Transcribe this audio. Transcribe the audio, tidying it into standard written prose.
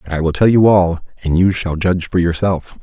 I will tell you all, and you shall judge for yourself.